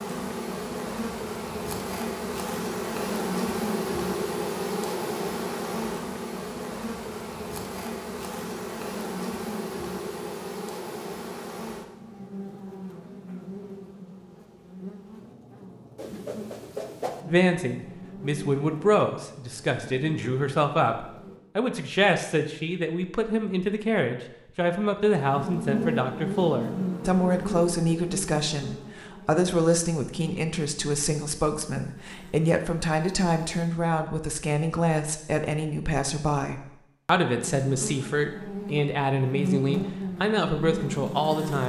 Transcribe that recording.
Advancing, Miss Winwood rose, disgusted, and drew herself up. "I would suggest," said she, "that we put him into the carriage, drive him up to the house, and send for Dr. Fuller." Some were in close and eager discussion. Others were listening with keen interest to a single spokesman, and yet from time to time turned round with a scanning glance at any new passer-by. "Out of it," said Miss Seyffert, and added amazingly, "I'm out for birth control all the time.